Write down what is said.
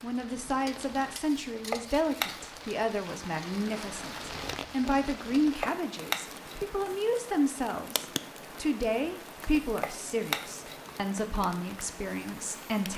One of the sides of that century was delicate, the other was magnificent. And by the green cabbages, people amused themselves. Today, people are serious. Depends upon the experience and